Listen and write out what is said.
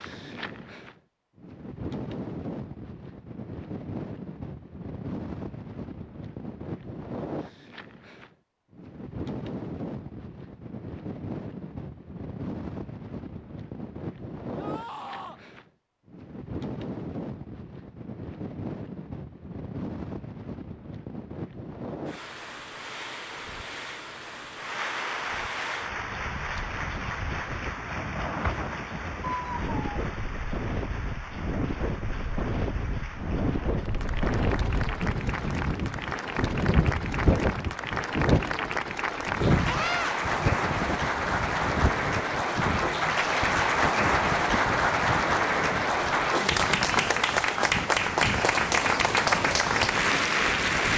(no speech)